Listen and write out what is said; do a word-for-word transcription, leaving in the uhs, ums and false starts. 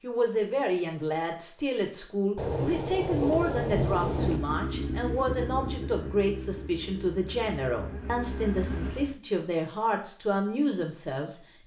He was a very young lad, still at school, who had taken more than a drop too much, and was an object of great suspicion to the general. Danced in the simplicity of their hearts to amuse themselves,